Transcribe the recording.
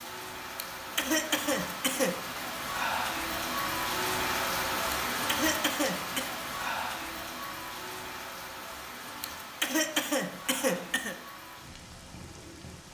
(no speech)